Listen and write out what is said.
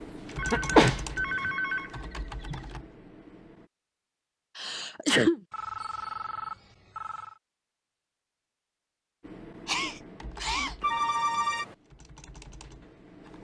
(no speech)